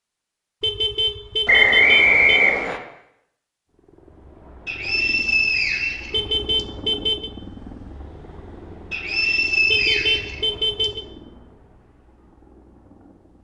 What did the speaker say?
(no speech)